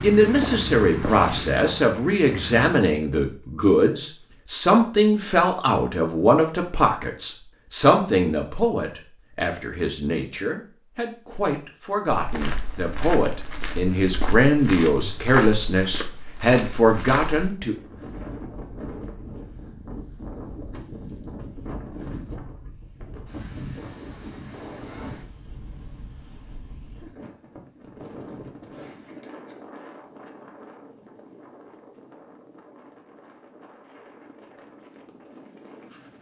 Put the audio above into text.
In the necessary process of re-examining the goods, something fell out of one of the pockets, something the poet, after his nature, had quite forgotten. The poet, in his grandiose carelessness, had forgotten to...